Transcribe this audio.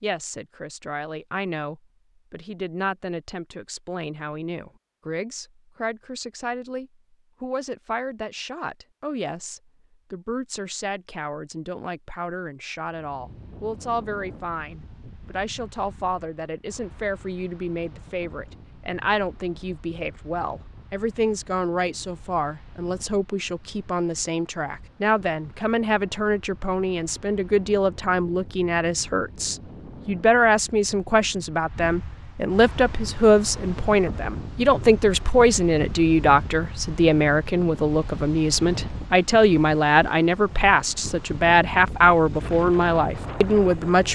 "Yes," said Chris dryly, "I know." But he did not then attempt to explain how he knew. "Griggs?" cried Chris excitedly. "Who was it fired that shot?" "Oh, yes. The brutes are sad cowards and don't like powder and shot at all." "Well, it's all very fine, but I shall tell Father that it isn't fair for you to be made the favorite, and I don't think you've behaved well. Everything's gone right so far, and let's hope we shall keep on the same track. Now then, come and have a turn at your pony and spend a good deal of time looking at his hurts. You'd better ask me some questions about them, and lift up his hooves and point at them." "You don't think there's poison in it, do you, Doctor?" said the American with a look of amusement. "I tell you, my lad, I never passed such a bad half hour before in my life, laden with much